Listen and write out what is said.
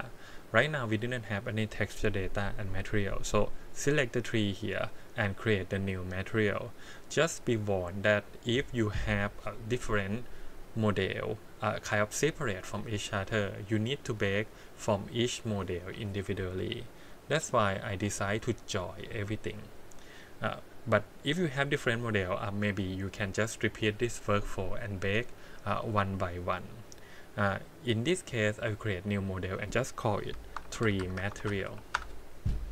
Right now we didn't have any texture data and material, so select the tree here and create the new material. Just be warned that if you have a different model kind of separate from each other, you need to bake from each model individually. That's why I decided to join everything. But if you have different model, maybe you can just repeat this workflow and bake one by one. In this case, I will create new model and just call it tree material.